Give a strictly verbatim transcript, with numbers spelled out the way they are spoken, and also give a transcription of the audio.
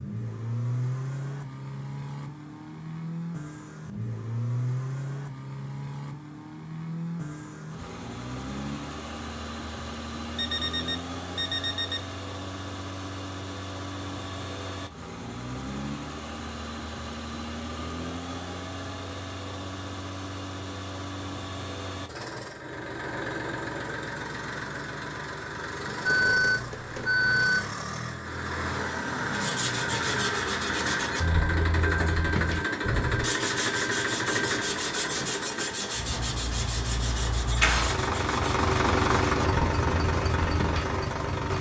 (no speech)